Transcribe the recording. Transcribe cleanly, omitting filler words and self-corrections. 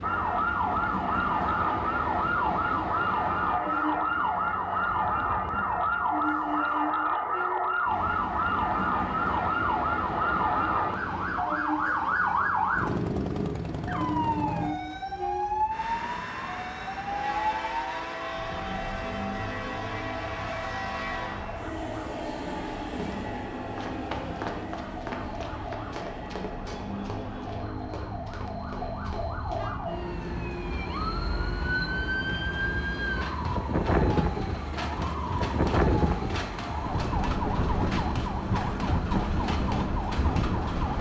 (no speech)